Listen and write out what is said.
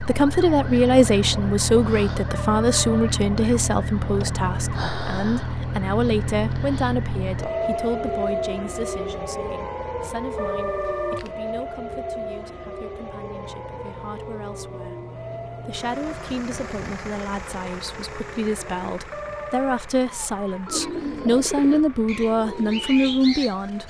The comfort of that realisation was so great that the father soon returned to his self-imposed task, and, an hour later, when Dan appeared, he told the boy Jane's decision, saying, "Son of mine, it would be no comfort to you to have your companionship if your heart were elsewhere." The shadow of keen disappointment in the lad's eyes was quickly dispelled. Thereafter, silence. No sound in the boudoir, none from the room beyond,